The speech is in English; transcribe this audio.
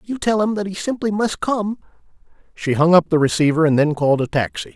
You tell him that he simply must come." She hung up the receiver and then called a taxi.